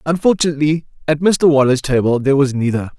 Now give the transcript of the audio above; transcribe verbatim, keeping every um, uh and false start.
Unfortunately, at Mister Waller's table there was neither.